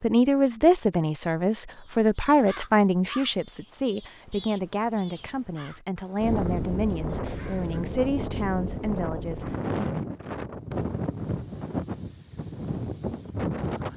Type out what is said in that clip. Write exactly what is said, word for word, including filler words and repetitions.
But neither was this of any service, for the pirates, finding few ships at sea, began to gather into companies and to land on their dominions, ruining cities, towns, and villages.